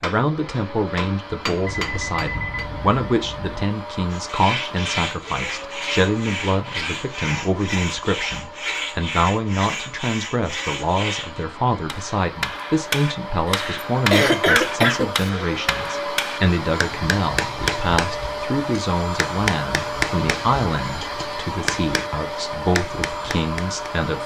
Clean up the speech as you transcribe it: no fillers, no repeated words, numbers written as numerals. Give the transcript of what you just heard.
Around the temple ranged the bulls of Poseidon, one of which the 10 kings caught and sacrificed, shedding the blood of the victim over the inscription, and vowing not to transgress the laws of their father Poseidon. This ancient palace was ornamented by successive generations, and they dug a canal which passed through the zones of land from the island to the sea. Both of kings and of